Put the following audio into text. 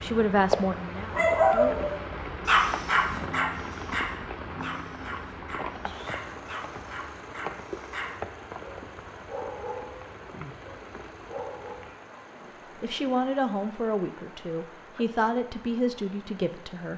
She would have asked Morton now. If she wanted a home for a week or two, he thought it to be his duty to give it to her.